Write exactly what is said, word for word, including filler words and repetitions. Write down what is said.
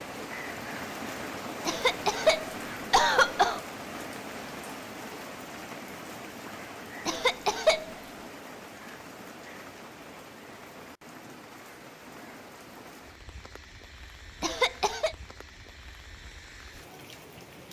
(no speech)